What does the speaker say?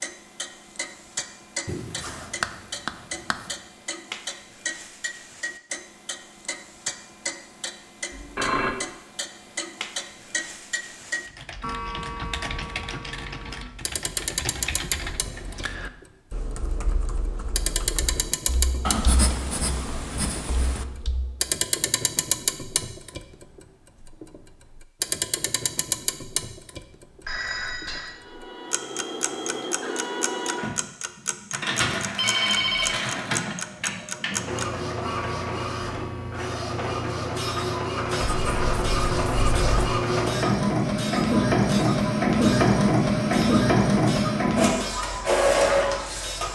(no speech)